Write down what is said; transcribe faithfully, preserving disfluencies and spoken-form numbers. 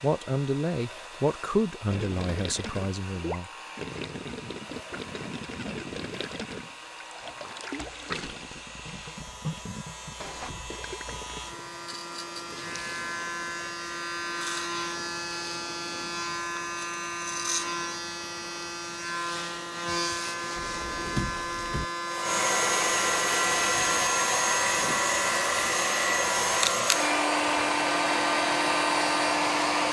What underlay? What could underlie her surprising remark?